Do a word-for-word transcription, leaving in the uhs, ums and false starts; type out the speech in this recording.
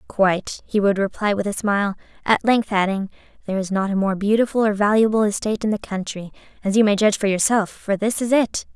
"Quite," he would reply with a smile, at length adding, "There is not a more beautiful or valuable estate in the country, as you may judge for yourself, for this is it."